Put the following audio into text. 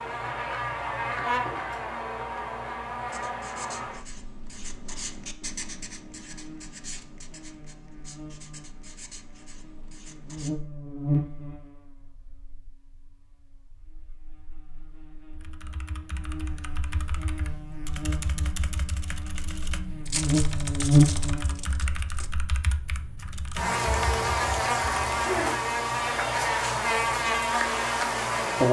(no speech)